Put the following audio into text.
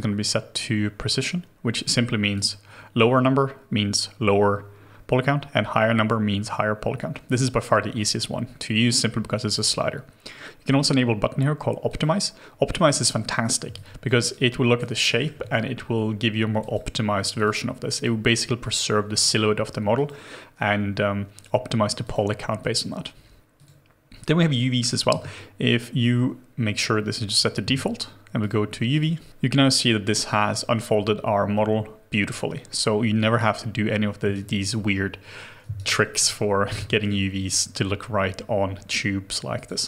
going to be set to precision, which simply means lower number means lower poly count and higher number means higher poly count. This is by far the easiest one to use simply because it's a slider. You can also enable a button here called Optimize. Optimize is fantastic because it will look at the shape and it will give you a more optimized version of this. It will basically preserve the silhouette of the model and optimize the poly count based on that. Then we have UVs as well. If you make sure this is just set to default and we go to UV, you can now see that this has unfolded our model beautifully. So you never have to do any of these weird tricks for getting UVs to look right on tubes like this.